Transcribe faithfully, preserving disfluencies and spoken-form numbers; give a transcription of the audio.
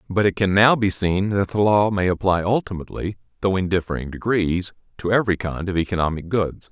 But it can now be seen that the law may apply ultimately, though in differing degrees, to every kind of economic goods.